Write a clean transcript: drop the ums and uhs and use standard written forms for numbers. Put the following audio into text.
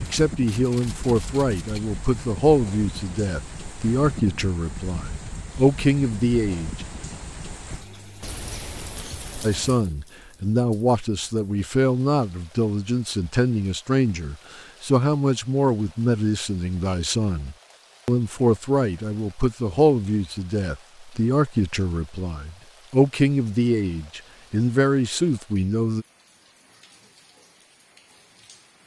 Except ye heal him forthright, I will put the whole of you to death. The Archiater replied, O King of the Age, thy son, and thou wottest that we fail not of diligence in tending a stranger, so how much more with medicining thy son? And forthright I will put the whole of you to death. The Archiater replied, O King of the Age, in very sooth we know that